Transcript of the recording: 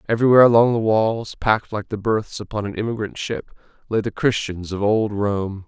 Everywhere along the walls, packed like the berths upon an immigrant ship, lay the Christians of old Rome,